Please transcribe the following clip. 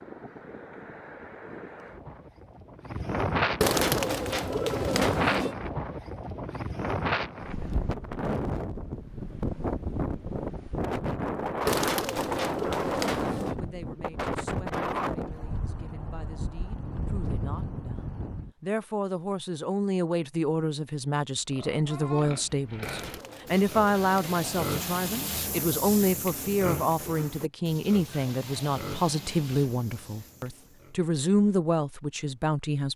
They were made to sweat the reliefs given by this deed? Truly not, madame. Therefore the horses only await the orders of His Majesty to enter the royal stables. And if I allowed myself to try them, it was only for fear of offering to the king anything that was not positively wonderful, to resume the wealth which his bounty has